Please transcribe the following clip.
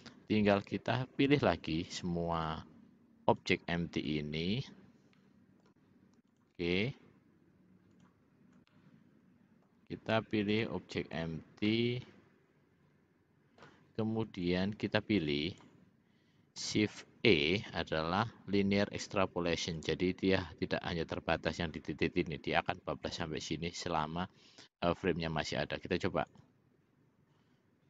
tinggal kita pilih lagi semua objek empty ini. Oke, kita pilih objek empty, kemudian kita pilih Shift E adalah linear extrapolation. Jadi dia tidak hanya terbatas yang di titik ini, dia akan bablas sampai sini selama frame-nya masih ada. Kita coba.